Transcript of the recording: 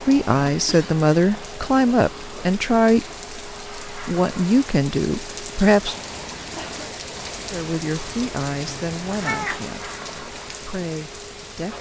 "3 Eyes," said the mother, "climb up and try what you can do. Perhaps better with your 3 eyes than 1 eye can. Pray, deck